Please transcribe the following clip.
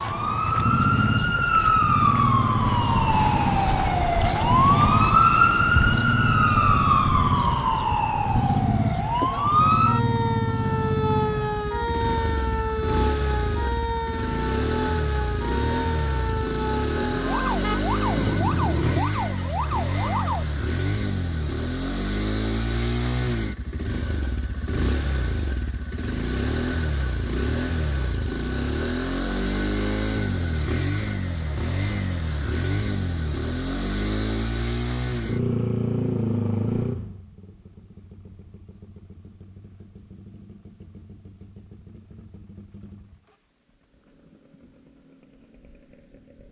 (no speech)